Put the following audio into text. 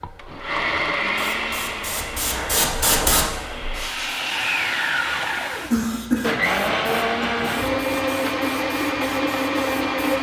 (no speech)